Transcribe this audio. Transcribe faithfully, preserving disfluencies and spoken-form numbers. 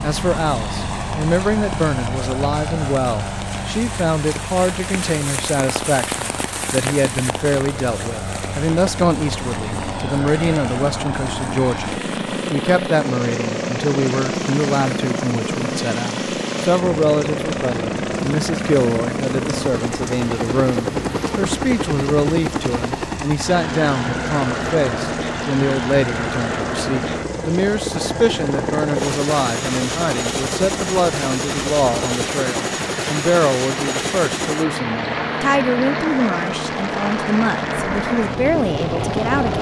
As for Alice, remembering that Bernard was alive and well, she found it hard to contain her satisfaction that he had been fairly dealt with. Having thus gone eastwardly to the meridian of the western coast of Georgia, we kept that meridian until we were in the latitude from which we had set out. Several relatives were present, and Missus Gilroy headed the servants at the end of the room. Her speech was a relief to him, and he sat down with a calmer face when the old lady returned to her seat. The merest suspicion that Bernard was alive and in hiding would set the bloodhounds of the law on the trail, and Beryl would be the first to loosen them. Tiger went through the marsh and fell into the mud so that he was barely able to get out again.